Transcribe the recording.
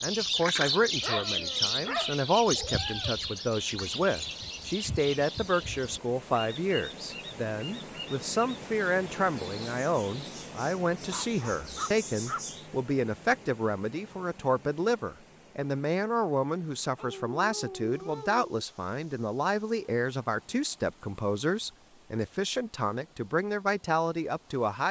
And of course I've written to her many times, and I've always kept in touch with those she was with. She stayed at the Berkshire School 5 years. Then, with some fear and trembling, I own, I went to see her. Taken will be an effective remedy for a torpid liver, and the man or woman who suffers from lassitude will doubtless find in the lively airs of our two-step composers an efficient tonic to bring their vitality up to a high